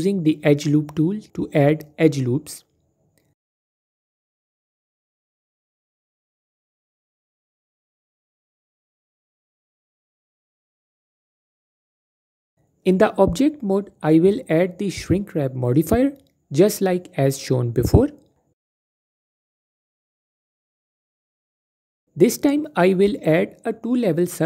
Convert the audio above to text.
Using the edge loop tool to add edge loops. In the object mode, I will add the shrink wrap modifier just like as shown before. This time I will add a 2-level